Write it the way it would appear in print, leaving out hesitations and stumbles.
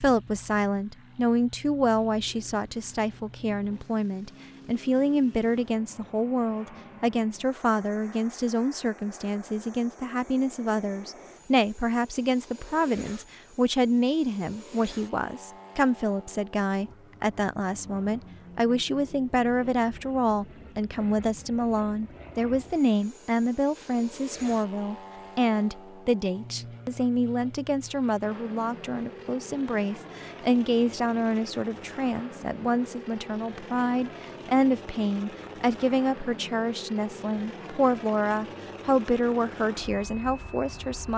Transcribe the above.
Philip was silent, knowing too well why she sought to stifle care and employment, and feeling embittered against the whole world, against her father, against his own circumstances, against the happiness of others, nay, perhaps against the Providence which had made him what he was. "Come, Philip," said Guy, at that last moment, "I wish you would think better of it after all, and come with us to Milan." There was the name, Amabel Frances Morville, and the date. As Amy leant against her mother, who locked her in a close embrace and gazed on her in a sort of trance, at once of maternal pride and of pain, at giving up her cherished nestling. Poor Laura! How bitter were her tears, and how forced her smile!